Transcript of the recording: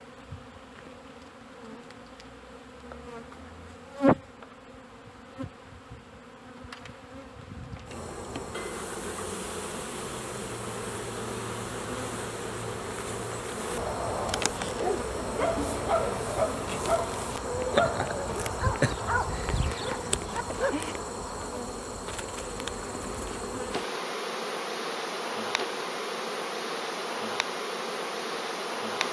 (no speech)